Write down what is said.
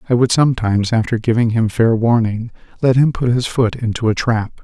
I would sometimes, after giving him fair warning, let him put his foot into a trap.